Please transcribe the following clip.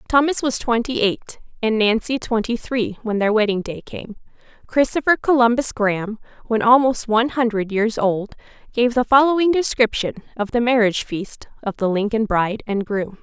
Thomas was 28 and Nancy 23 when their wedding day came. Christopher Columbus Graham, when almost 100 years old, gave the following description of the marriage feast of the Lincoln bride and groom.